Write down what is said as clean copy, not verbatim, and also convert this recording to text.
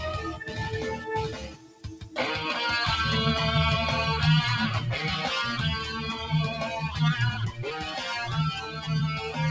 (no speech)